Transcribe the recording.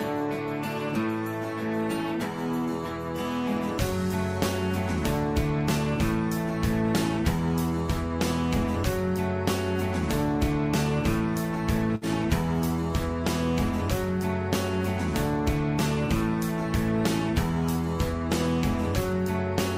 (no speech)